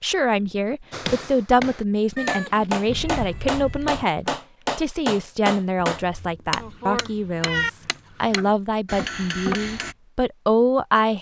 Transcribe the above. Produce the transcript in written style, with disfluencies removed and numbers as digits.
Sure, I'm here, but so dumb with amazement and admiration that I couldn't open my head. To see you standing there all dressed like that, Rocky Rills. I love thy budsome beauty, but oh, I